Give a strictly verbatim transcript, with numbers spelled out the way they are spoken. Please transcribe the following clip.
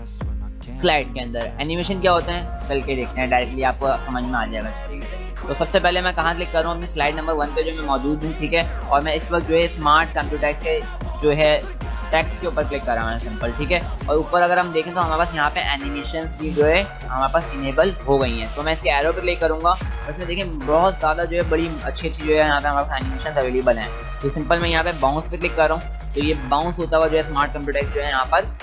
Slide के अंदर animation क्या होते हैं चल के देखते हैं, डायरेक्टली आपको समझ में आ जाएगा। चलिए तो सबसे पहले मैं कहाँ क्लिक करूँ, अपनी स्लाइड नंबर वन पे जो मैं मौजूद हूँ, ठीक है। और मैं इस वक्त जो है स्मार्ट कंप्यूटर्स के जो है टेक्स्ट के ऊपर क्लिक कर रहा हूँ सिंपल, ठीक है। और ऊपर अगर हम देखें तो हमारे पास यहाँ पे एनिमेशंस भी जो है हमारे पास इनेबल हो गई हैं। तो मैं इसके एरो पे क्लिक करूँगा, इसमें देखें बहुत ज़्यादा जो है बड़ी अच्छी अच्छी जो है यहाँ पे हमारे पास एनिमेशन अवेलेबल हैं। तो सिंपल मैं यहाँ पे बाउंस पे क्लिक कर रहा हूँ, तो ये बाउंस होता हुआ जो है स्मार्ट कंप्यूटर्स जो है यहाँ पर